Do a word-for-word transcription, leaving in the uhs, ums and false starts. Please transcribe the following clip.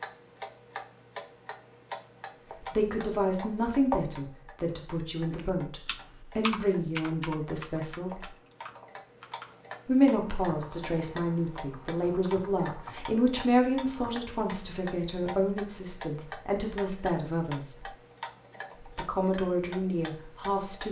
They could devise nothing better than to put you in the boat and bring you on board this vessel. We may not pause to trace minutely the labours of love in which Marian sought at once to forget her own existence and to bless that of others. The Commodore drew near, half stooping,